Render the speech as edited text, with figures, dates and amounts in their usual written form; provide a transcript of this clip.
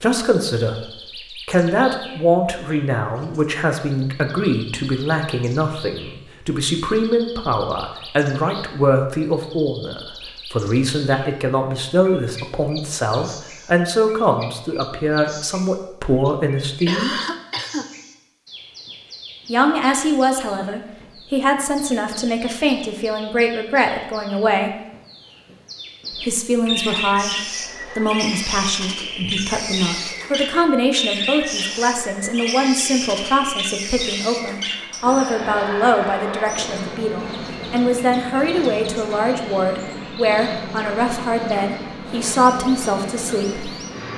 Just consider, can that want renown which has been agreed to be lacking in nothing, to be supreme in power and right worthy of honor, for the reason that it cannot bestow this upon itself, and so comes to appear somewhat poor in esteem? Young as he was, however, he had sense enough to make a feint of feeling great regret at going away. His feelings were high, the moment was passionate, and he cut the knot. For the combination of both these blessings in the one simple process of picking open, Oliver bowed low by the direction of the beetle, and was then hurried away to a large ward, where, on a rough hard bed, he sobbed himself to sleep.